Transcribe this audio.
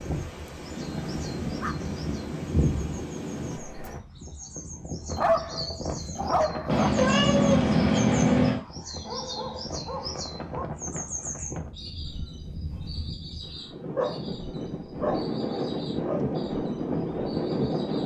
(no speech)